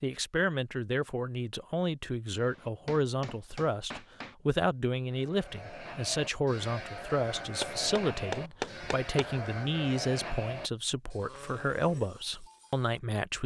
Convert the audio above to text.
The experimenter therefore needs only to exert a horizontal thrust without doing any lifting, and such horizontal thrust is facilitated by taking the knees as points of support for her elbows. All night match